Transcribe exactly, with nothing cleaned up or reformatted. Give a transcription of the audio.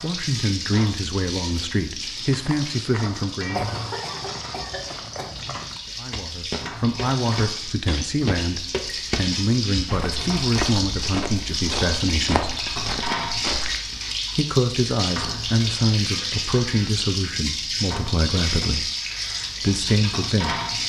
Washington dreamed his way along the street, his fancy footing from Greenwater, from Iwater to Tennessee land, and lingering but a feverish moment upon each of these fascinations. He closed his eyes, and the signs of approaching dissolution multiplied rapidly. Disdain for fame,